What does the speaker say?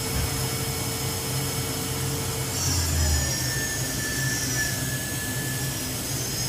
(no speech)